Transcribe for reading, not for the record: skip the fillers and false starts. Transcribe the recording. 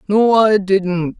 No, I didn't.